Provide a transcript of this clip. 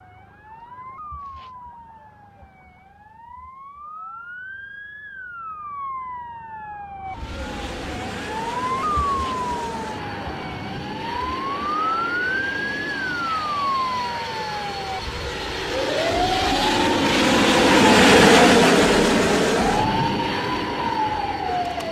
(no speech)